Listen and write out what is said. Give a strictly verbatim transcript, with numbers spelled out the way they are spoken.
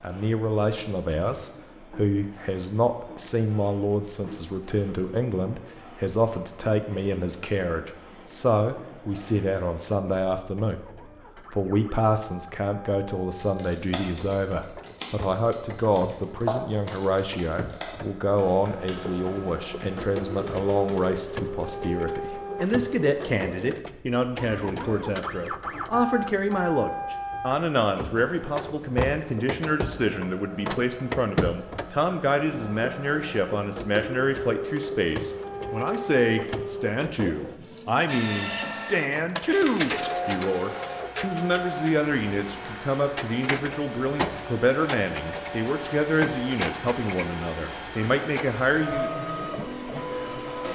a near relation of ours, who has not seen my lord since his return to England, has offered to take me in his carriage, so we set out on Sunday afternoon, for we parsons can't go till the Sunday duty is over, but I hope to God the present young Horatio will go on as we all wish, and transmit a long race to posterity. And this cadet candidate, he nodded casually towards Astro, offered to carry my luggage. On and on, through every possible command, condition, or decision that would be placed in front of him, Tom guided his imaginary ship on its imaginary flight through space. When I say, stand to, I mean, stand to, he roared. Soon as members of the other units could come up to the individual brilliance of Corbett or Manning, they worked together as a unit, helping one another. They might make a higher unit...